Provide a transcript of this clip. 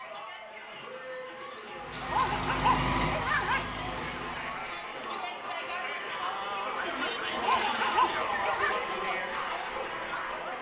(no speech)